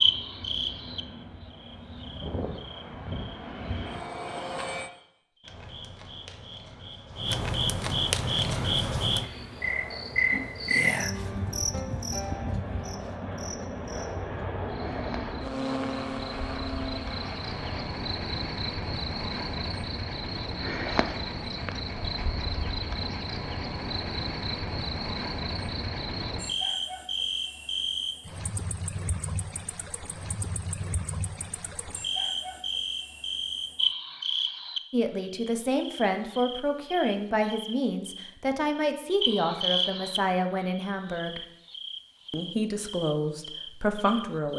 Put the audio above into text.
Immediately to the same friend for procuring by his means that I might see the author of the Messiah when in Hamburg. He disclosed perfunctorily